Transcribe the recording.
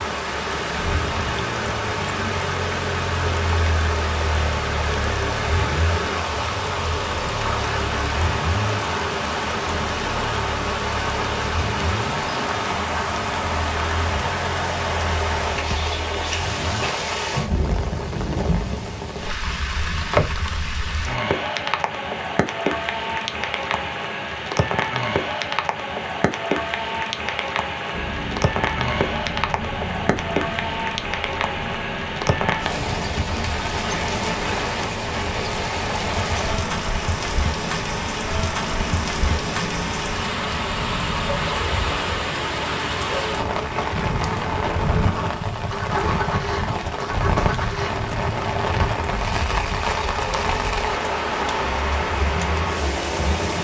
(no speech)